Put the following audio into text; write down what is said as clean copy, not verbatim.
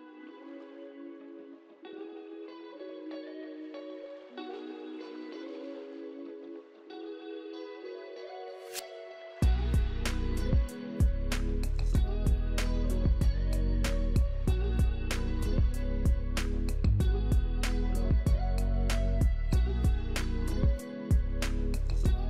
(no speech)